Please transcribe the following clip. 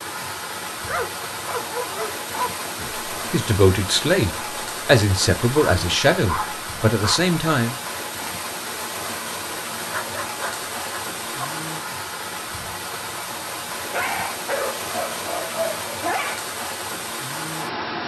his devoted slave, as inseparable as his shadow, but at the same time